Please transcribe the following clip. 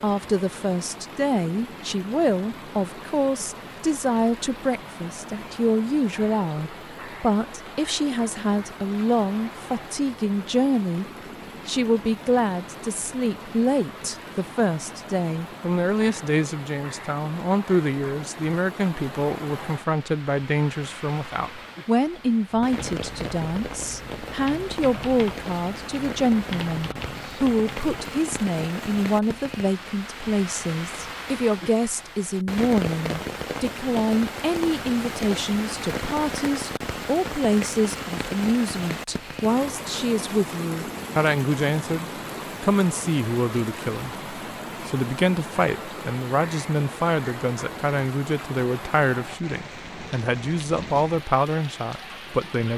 After the first day, she will, of course, desire to breakfast at your usual hour. But if she has had a long, fatiguing journey, she will be glad to sleep late the first day. From the earliest days of Jamestown on through the years, the American people were confronted by dangers from without. When invited to dance, hand your ball card to the gentleman, who will put his name in one of the vacant places. If your guest is in mourning, decline any invitations to parties or places of amusement whilst she is with you. Karanguja answered, "Come and see who will do the killing." So they began to fight, and the Raja's men fired their guns at Karanguja till they were tired of shooting, and had used up all their powder and shot, but they never